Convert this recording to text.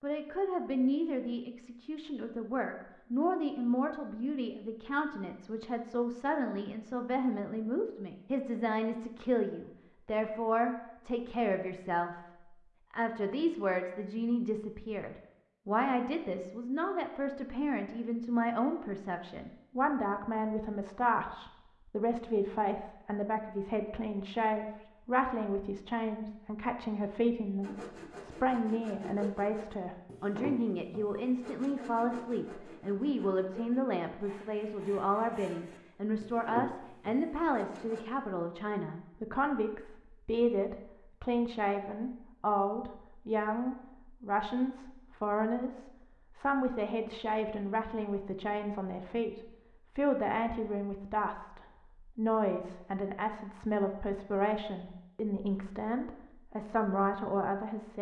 But it could have been neither the execution of the work, nor the immortal beauty of the countenance which had so suddenly and so vehemently moved me. His design is to kill you, therefore take care of yourself." After these words the genie disappeared. Why I did this was not at first apparent even to my own perception. One dark man with a moustache, the rest of his face and the back of his head clean shaved, rattling with his chains and catching her feet in them, sprang near and embraced her. "On drinking it he will instantly fall asleep, and we will obtain the lamp whose slaves will do all our bidding, and restore us and the palace to the capital of China." The convicts, bearded, clean-shaven, old, young, Russians, foreigners, some with their heads shaved and rattling with the chains on their feet, filled the anteroom with dust, noise, and an acid smell of perspiration. In the inkstand, as some writer or other has said,